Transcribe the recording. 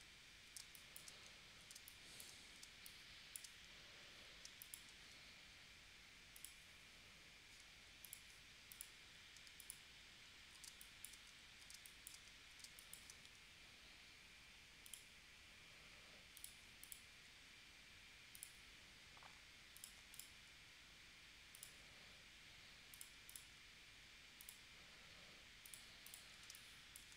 (no speech)